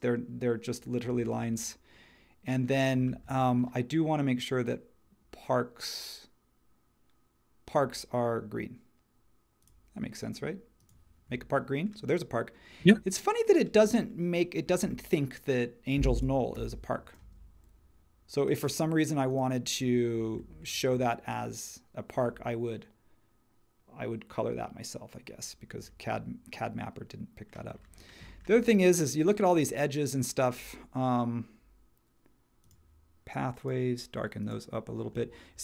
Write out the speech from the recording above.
They're just literally lines. And then I do want to make sure that parks are green. That makes sense, right? Make a park green. So there's a park. Yep. It's funny that it doesn't think that Angels Knoll is a park. So if for some reason I wanted to show that as a park, I would color that myself, I guess, because CAD Mapper didn't pick that up. The other thing is you look at all these edges and stuff, pathways, darken those up a little bit.